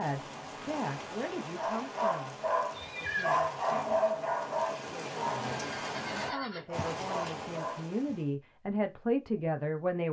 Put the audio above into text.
Yeah, where did you come from? They found that they were born in the same community and had played together when they